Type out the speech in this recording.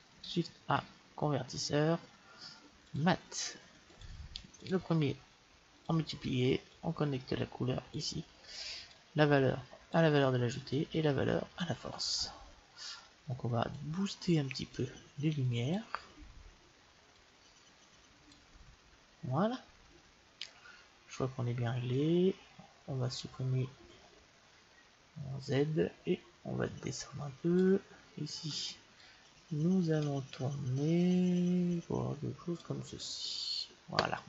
Shift A, convertisseur, mat. Le premier en multiplié, on connecte la couleur ici, la valeur à la valeur de l'ajouter et la valeur à la force. Donc on va booster un petit peu les lumières. Voilà. Je vois qu'on est bien réglé. On va supprimer mon Z et on va descendre un peu. Ici, nous allons tourner pour quelque chose comme ceci. Voilà.